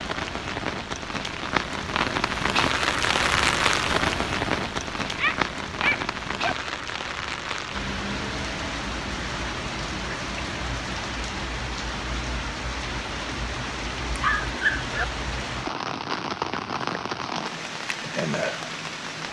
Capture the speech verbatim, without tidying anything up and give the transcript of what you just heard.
And uh,